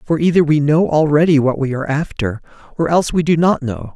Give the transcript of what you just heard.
For either we know already what we are after, or else we do not know.